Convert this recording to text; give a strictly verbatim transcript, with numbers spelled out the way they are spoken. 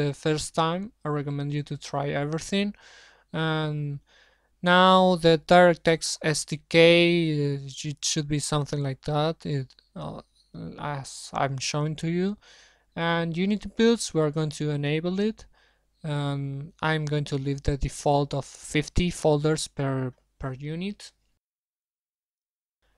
the first time, I recommend you to try everything. And now the DirectX S D K, it should be something like that, it, uh, as I'm showing to you. And Unity builds, we're going to enable it. Um, I'm going to leave the default of fifty folders per, per unit.